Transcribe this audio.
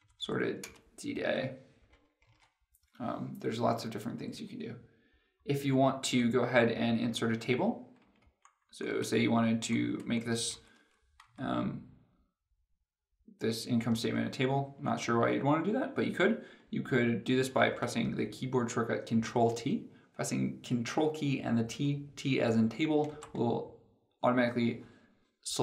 sorted D-Day. There's lots of different things you can do. If you want to go ahead and insert a table, so say you wanted to make this this income statement a table, I'm not sure why you'd want to do that, but you could. You could do this by pressing the keyboard shortcut Control-T. Pressing Control key and the T as in table will automatically